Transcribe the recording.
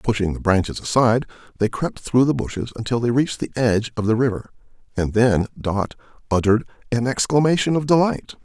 Pushing the branches aside, they crept through the bushes until they reached the edge of the river, and then Dot uttered an exclamation of delight.